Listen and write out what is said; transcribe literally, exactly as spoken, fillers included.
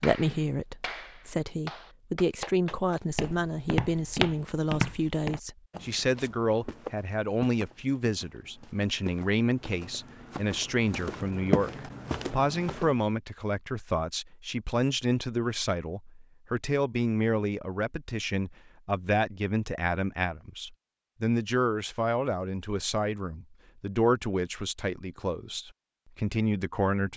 "Let me hear it," said he, with the extreme quietness of manner he had been assuming for the last few days. She said the girl had had only a few visitors, mentioning Raymond Case and a stranger from New York. Pausing for a moment to collect her thoughts, she plunged into the recital, her tale being merely a repetition of that given to Adam Adams. Then the jurors filed out into a side room, the door to which was tightly closed. Continued the coroner